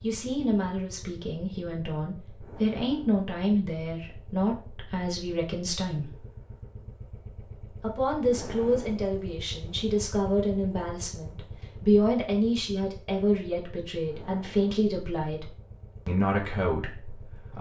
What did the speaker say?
You see, in a manner of speaking, he went on, there ain't no time there, not as we reckons time. Upon this close interrogation, she discovered an embarrassment beyond any she had ever yet betrayed, and faintly replied, "Not a code.